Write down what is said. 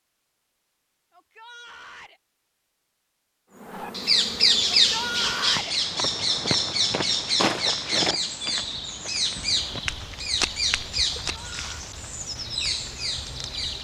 (no speech)